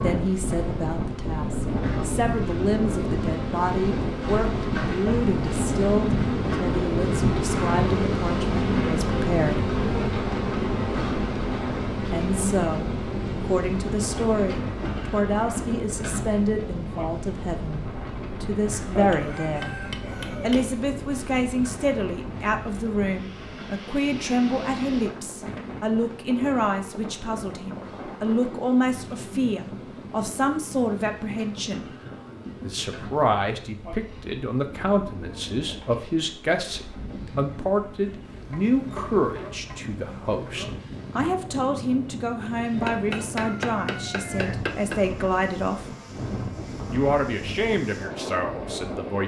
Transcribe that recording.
Then he set about the task, severed the limbs of the dead body, worked, brewed, and distilled until the elixir described in the parchment was prepared. And so, according to the story, Twardowski is suspended in the vault of heaven to this very day. Elizabeth was gazing steadily out of the room, a queer tremble at her lips, a look in her eyes which puzzled him, a look almost of fear, of some sort of apprehension. The surprise depicted on the countenances of his guests imparted new courage to the host. I have told him to go home by Riverside Drive, she said, as they glided off. You ought to be ashamed of yourself, said the voice